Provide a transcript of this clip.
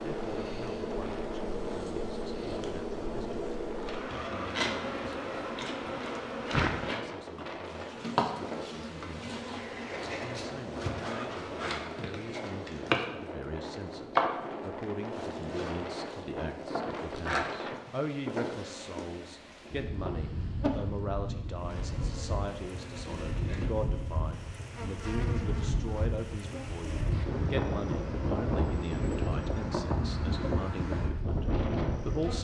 O ye reckless souls, get money, though morality dies and society is dishonoured and God defied, and the doom of the destroyed opens before you. Get money, not only in the appetite and sense as commanding the movement, but also